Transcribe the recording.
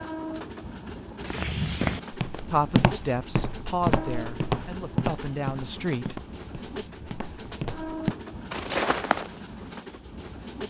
Top of the steps, paused there, and looked up and down the street.